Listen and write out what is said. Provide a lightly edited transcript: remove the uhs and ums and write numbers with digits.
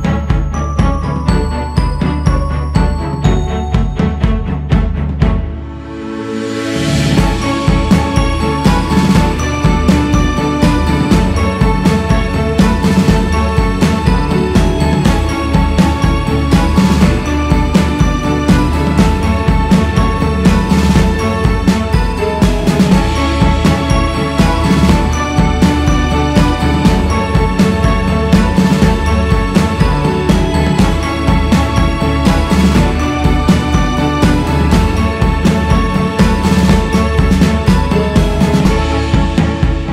(no speech)